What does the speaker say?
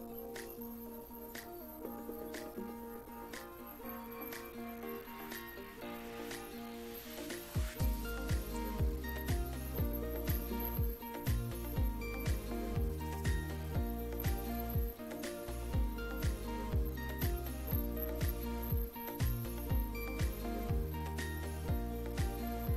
(no speech)